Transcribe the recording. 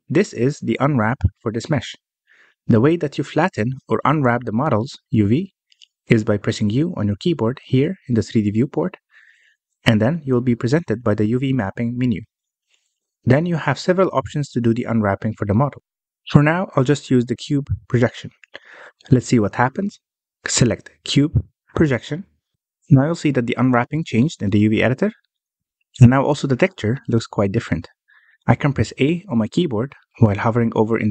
This is the unwrap for this mesh. The way that you flatten or unwrap the models UV is by pressing U on your keyboard here in the 3D viewport, and then you will be presented by the UV mapping menu. Then you have several options to do the unwrapping for the model. For now, I'll just use the cube projection. Let's see what happens. Select cube projection. Now you'll see that the unwrapping changed in the UV editor, and now also the texture looks quite different. I can press A on my keyboard while hovering over in